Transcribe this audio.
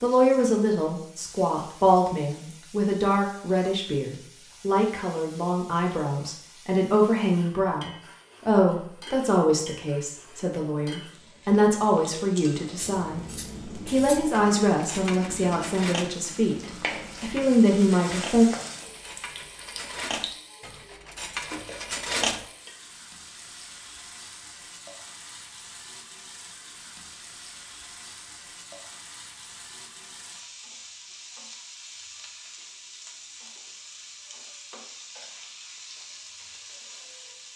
The lawyer was a little, squat, bald man with a dark, reddish beard, light-colored long eyebrows, and an overhanging brow. "Oh, that's always the case," said the lawyer, "and that's always for you to decide." He let his eyes rest on Alexey Alexandrovich's feet, feeling that he might have felt